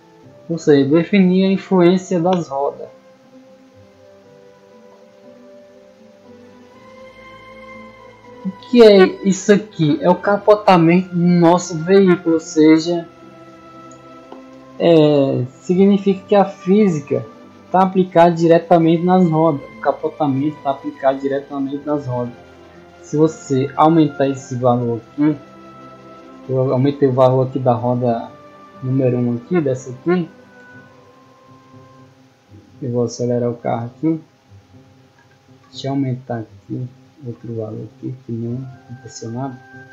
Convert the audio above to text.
Ou seja, definir a influência das rodas. O que é isso aqui? É o capotamento do nosso veículo, ou seja, significa que a física está aplicada diretamente nas rodas. O capotamento está aplicado diretamente nas rodas. Se você aumentar esse valor aqui, eu aumentei o valor aqui da roda número 1 aqui, dessa aqui. Eu vou acelerar o carro aqui. Deixa eu aumentar aqui outro valor aqui que não aconteceu nada.